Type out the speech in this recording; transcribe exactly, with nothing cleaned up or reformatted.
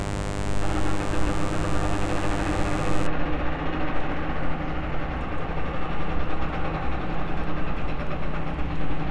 (no speech)